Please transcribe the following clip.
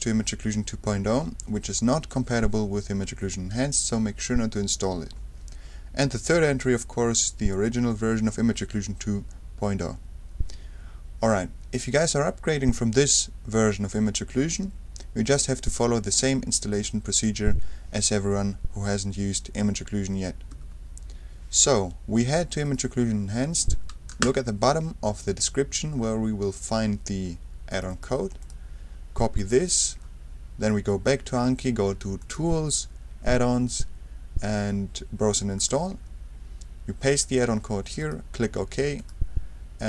to Image Occlusion 2.0, which is not compatible with Image Occlusion Enhanced, so make sure not to install it. And the third entry, of course, the original version of Image Occlusion 2.0. Alright, if you guys are upgrading from this version of Image Occlusion, you just have to follow the same installation procedure as everyone who hasn't used Image Occlusion yet. So, we head to Image Occlusion Enhanced, look at the bottom of the description where we will find the add-on code, copy this, then we go back to Anki, go to Tools, Add-ons, and Browse and Install. You paste the add-on code here, click OK,